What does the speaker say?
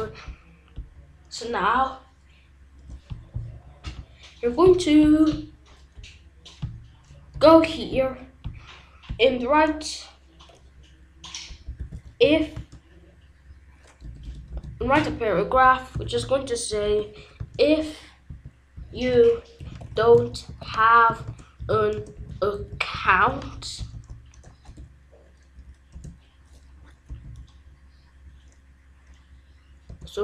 So now you're going to go here and write write a paragraph which is going to say, if you don't have an account,